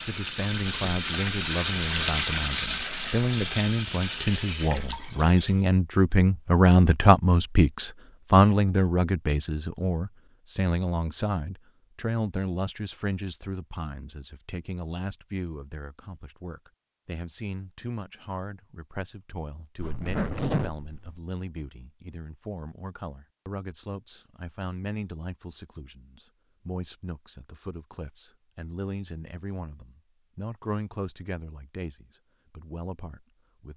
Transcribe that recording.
The disbanding clouds lingered lovingly about the mountain, filling the canyons like tinted wool, rising and drooping around the topmost peaks, fondling their rugged bases, or, sailing alongside, trailed their lustrous fringes through the pines as if taking a last view of their accomplished work. They have seen too much hard, repressive toil to admit the development of lily beauty, either in form or color. On the rugged slopes I found many delightful seclusions, moist nooks at the foot of cliffs, and lilies in every one of them, not growing close together like daisies, but well apart, with